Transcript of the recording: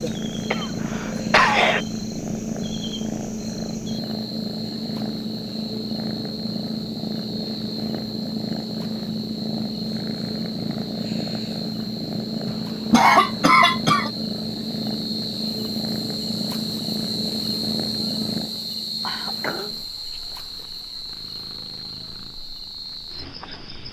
(no speech)